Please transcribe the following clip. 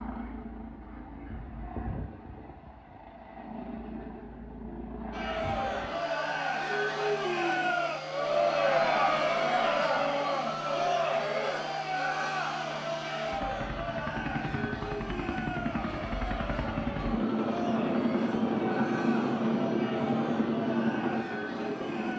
(no speech)